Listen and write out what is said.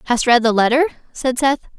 "Hast read the letter?" said Seth.